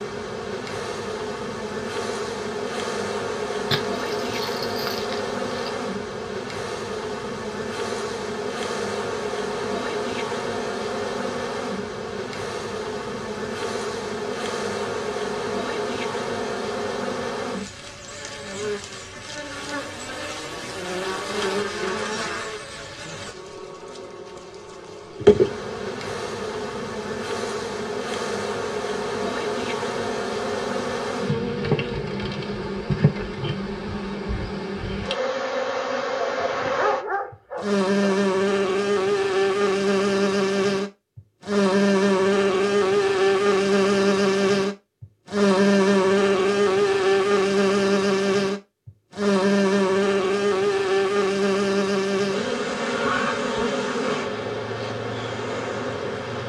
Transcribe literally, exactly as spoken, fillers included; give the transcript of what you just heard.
(no speech)